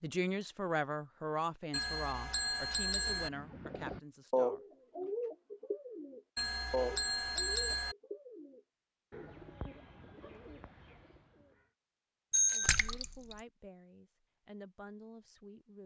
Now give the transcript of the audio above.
The Juniors Forever, Hurrah Fans Hurrah. Our team is the winner, our captain's the star. Those beautiful ripe berries and the bundle of sweet roots.